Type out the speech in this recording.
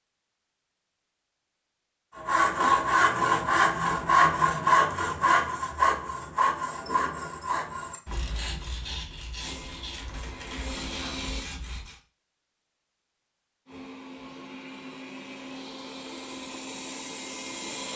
(no speech)